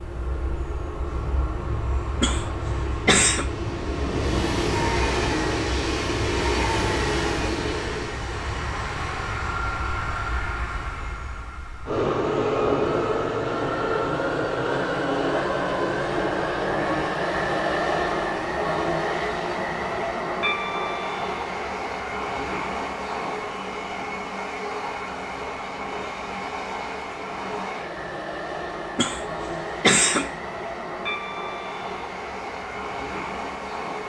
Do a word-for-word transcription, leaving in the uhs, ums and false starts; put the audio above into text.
(no speech)